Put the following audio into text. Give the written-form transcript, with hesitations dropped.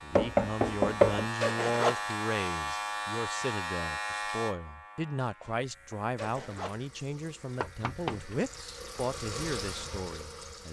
Become your dungeon walls to raise, your citadel to spoil. Did not Christ drive out the money changers from the temple with whips? Ought to hear this story.